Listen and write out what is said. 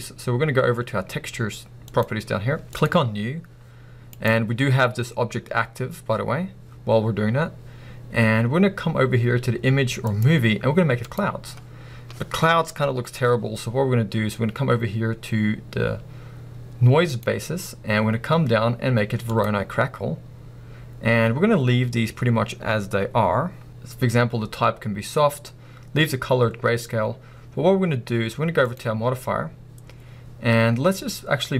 So we're going to go over to our textures properties down here, click on new, and we do have this object active, by the way, while we're doing that. And we're going to come over here to the image or movie, and we're going to make it clouds. But clouds kind of looks terrible, so what we're going to do is we're going to come over here to the noise basis, and we're going to come down and make it Voronoi Crackle. And we're going to leave these pretty much as they are. For example, the type can be soft, leave the color at grayscale. But what we're going to do is we're going to go over to our modifier, and let's just actually